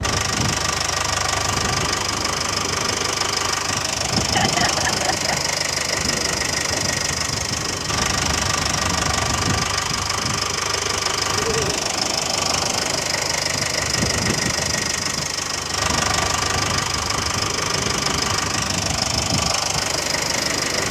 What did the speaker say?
(no speech)